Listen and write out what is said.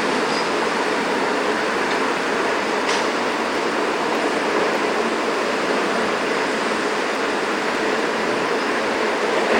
(no speech)